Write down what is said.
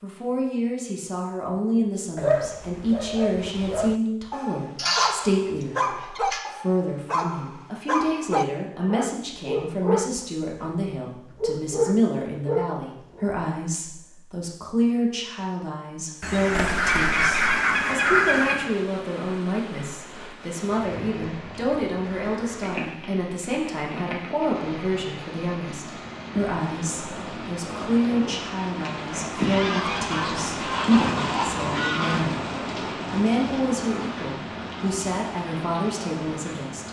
For 4 years, he saw her only in the summers, and each year she had seemed taller, statelier, further from him. A few days later, a message came from Mrs. Stewart on the hill to Mrs. Miller in the valley. Her eyes, those clear child eyes, filled with tears. As people naturally love their own likeness, this mother even doted on her eldest daughter, and at the same time had a horrible aversion for the youngest. Her eyes, those clear child eyes, filled with tears. A man who was her equal, who sat at her father's table as a guest.